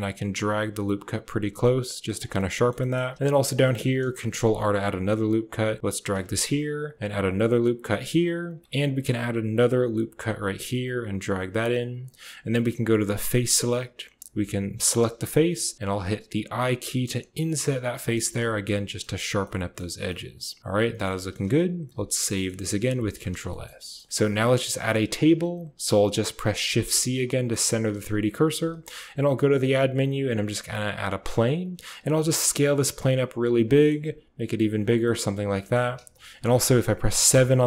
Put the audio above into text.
I can drag the loop cut pretty close just to kind of sharpen that. And then also down here, Control R to add another loop cut. Let's drag this here and add another loop cut here. And we can add another loop cut right here and drag that in. And then we can go to the face select. We can select the face and I'll hit the I key to inset that face there again, just to sharpen up those edges. All right, that is looking good. Let's save this again with Control S. So now let's just add a table. So I'll just press Shift C again to center the 3D cursor, and I'll go to the add menu and I'm just gonna add a plane, and I'll just scale this plane up really big, make it even bigger, something like that. And also if I press 7 on